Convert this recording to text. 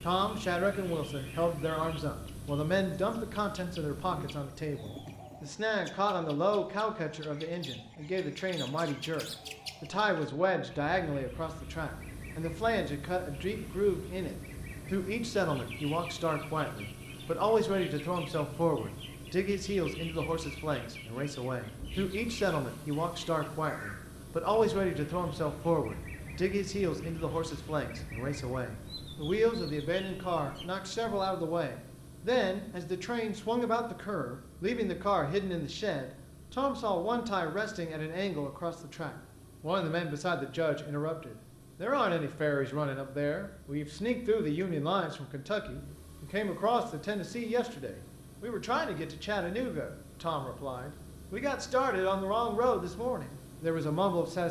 Tom, Shadrach, and Wilson held their arms up, while the men dumped the contents of their pockets on the table. The snag caught on the low cowcatcher of the engine and gave the train a mighty jerk. The tie was wedged diagonally across the track, and the flange had cut a deep groove in it. Through each settlement he walked Stark quietly, but always ready to throw himself forward, dig his heels into the horse's flanks, and race away. Through each settlement he walked Stark quietly, but always ready to throw himself forward, dig his heels into the horse's flanks, and race away. The wheels of the abandoned car knocked several out of the way. Then, as the train swung about the curve, leaving the car hidden in the shed, Tom saw one tie resting at an angle across the track. One of the men beside the judge interrupted. "There aren't any ferries running up there. We've sneaked through the Union lines from Kentucky and came across the Tennessee yesterday." "We were trying to get to Chattanooga," Tom replied. "We got started on the wrong road this morning." There was a mumble of satisfaction